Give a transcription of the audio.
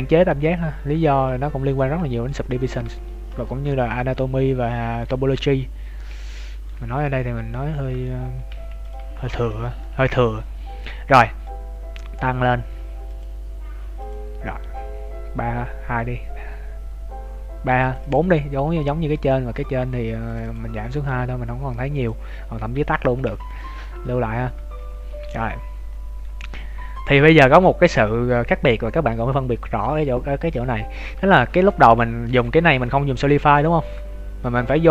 chế tam giác ha. Lý do là nó cũng liên quan rất là nhiều đến subdivisions và cũng như là anatomy và topology. Mình nói ở đây thì mình nói hơi thừa. Rồi, tăng lên. Rồi, 3, 2 đi. 3, 4 đi, giống như cái trên, và cái trên thì mình giảm xuống 2 thôi, mình không còn thấy nhiều, còn thậm chí tắt luôn cũng được. Lưu lại ha. Rồi. Thì bây giờ có một cái sự khác biệt và các bạn cũng phải phân biệt rõ cái chỗ này. Thế là cái lúc đầu mình dùng cái này mình không dùng Solidify đúng không? Mà mình phải